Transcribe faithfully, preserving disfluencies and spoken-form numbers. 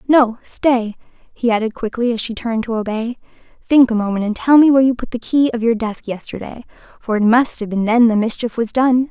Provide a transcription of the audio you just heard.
No, stay, he added quickly as she turned to obey. Think a moment and tell me where you put the key of your desk yesterday, for it must have been then the mischief was done.